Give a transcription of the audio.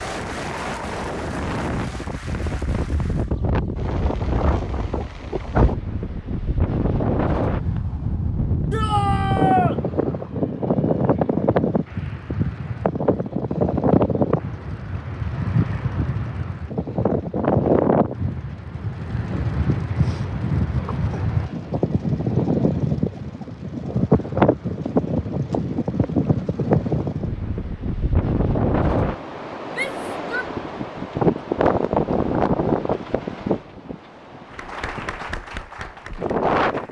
(no speech)